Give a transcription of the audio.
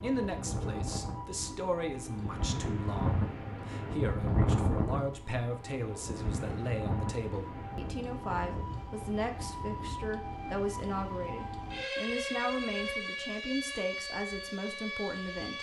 In the next place, the story is much too long. Here I reached for a large pair of tailor's scissors that lay on the table. 1805 was the next fixture that was inaugurated, and this now remains with the Champion Stakes as its most important event.